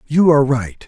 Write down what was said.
You are right.